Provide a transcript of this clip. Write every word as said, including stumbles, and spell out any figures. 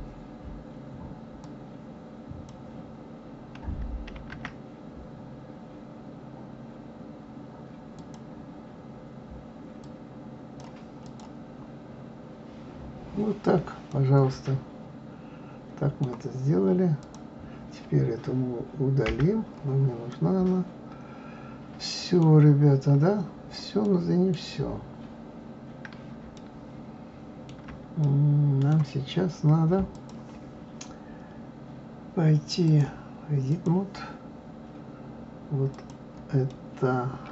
Вот так, пожалуйста. Так мы это сделали. Теперь это мы удалим. Нам не нужна она. Все, ребята, да? Все, но да не все. Нам сейчас надо пойти в Edit Mode. Вот это.